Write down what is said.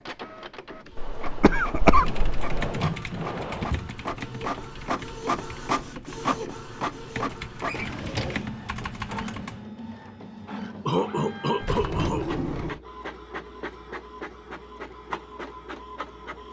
(no speech)